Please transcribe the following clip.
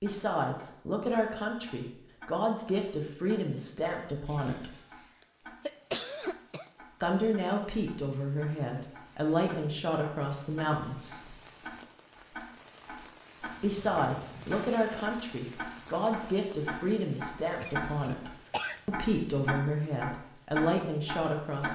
Besides, look at our country. God's gift of freedom is stamped upon it. Thunder now peaked over her head, and lightning shot across the mountains. Besides, look at our country. God's gift of freedom is stamped upon it. Peaked over her head, and lightning shot across